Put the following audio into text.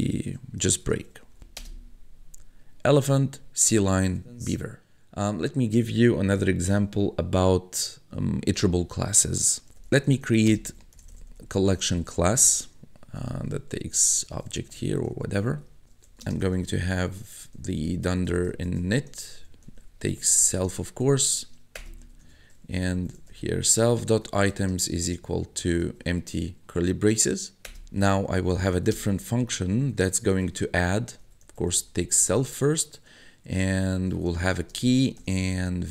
just break. Elephant, sea lion, beaver. Let me give you another example about iterable classes. Let me create a collection class that takes object here or whatever. I'm going to have the dunder init, takes self of course, and here self.items is equal to empty curly braces. Now I will have a different function that's going to add, of course, takes self first, and we'll have a key and